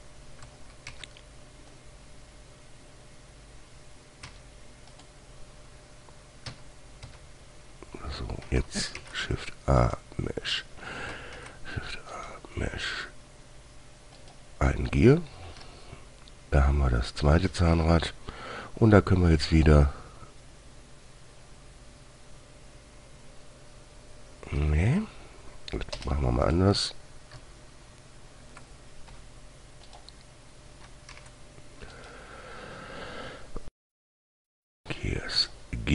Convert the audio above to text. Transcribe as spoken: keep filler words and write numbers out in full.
So, jetzt Shift A, Mesh. Shift A, Mesh. Ein Gear. Da haben wir das zweite Zahnrad. Und da können wir jetzt wieder... Nee. Das machen wir mal anders. Gears.